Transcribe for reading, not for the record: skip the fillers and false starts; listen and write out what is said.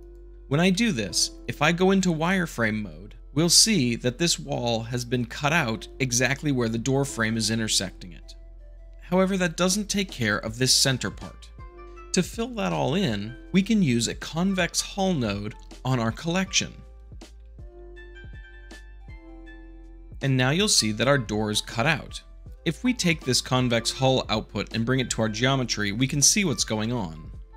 When I do this, if I go into wireframe mode, we'll see that this wall has been cut out exactly where the door frame is intersecting it. However, that doesn't take care of this center part. To fill that all in, we can use a convex hull node on our collection. And now you'll see that our door is cut out. If we take this convex hull output and bring it to our geometry, we can see what's going on.